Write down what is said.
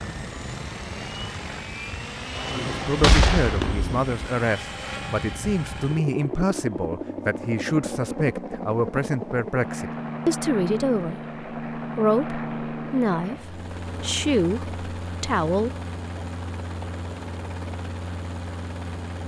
Probably heard of his mother's arrest, but it seems to me impossible that he should suspect our present perplexity. Just to read it over. Rope, knife, shoe, towel,